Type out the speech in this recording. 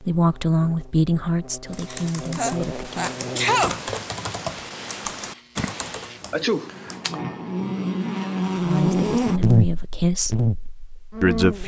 They walked along with beating hearts till they came within sight of the gate. Eyes that was the memory of a kiss. Hundreds of